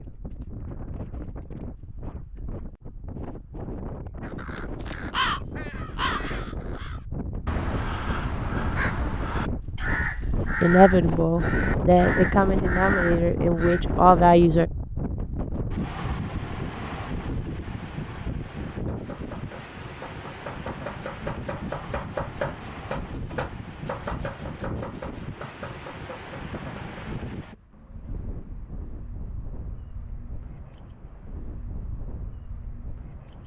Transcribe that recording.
Inevitable that the common denominator in which all values are